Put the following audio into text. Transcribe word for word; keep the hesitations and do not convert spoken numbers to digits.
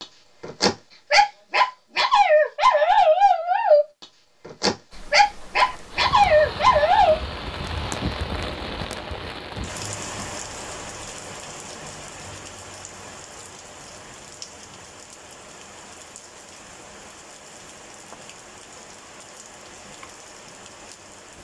(no speech)